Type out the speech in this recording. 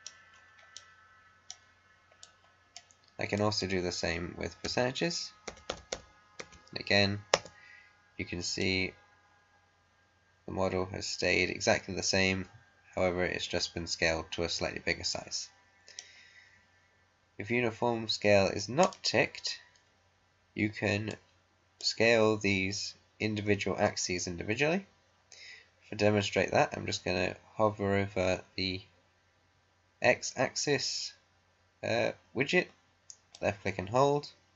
I can also do the same with percentages. Again, you can see the model has stayed exactly the same, however it's just been scaled to a slightly bigger size. If uniform scale is not ticked, you can scale these individual axes individually. To demonstrate that, I'm just going to hover over the x-axis widget, left click and hold,